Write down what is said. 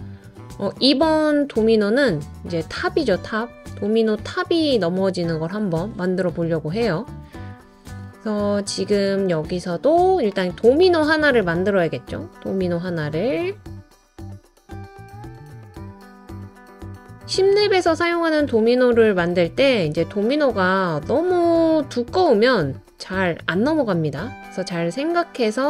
이번 도미노는 이제 탑이죠, 탑. 도미노 탑이 넘어지는 걸 한번 만들어 보려고 해요. 그래서 지금 여기서도 일단 도미노 하나를 만들어야겠죠. 도미노 하나를 10렙에서 사용하는 도미노를 만들 때 이제 도미노가 너무 두꺼우면 잘 안 넘어갑니다. 그래서 잘 생각해서